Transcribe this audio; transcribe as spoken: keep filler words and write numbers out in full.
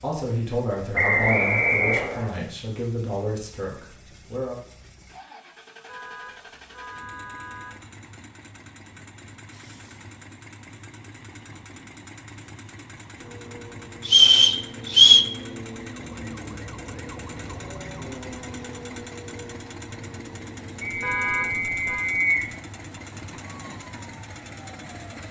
Also, he told Arthur how Balin, the worshipful knight, shall give the daughter a stroke, whereof